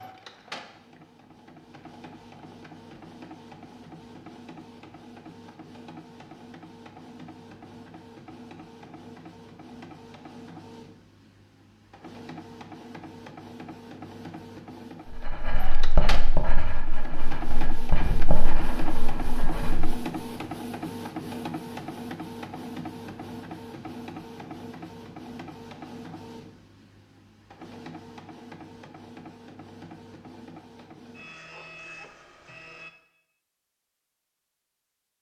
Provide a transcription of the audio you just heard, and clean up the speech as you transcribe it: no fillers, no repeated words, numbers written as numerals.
(no speech)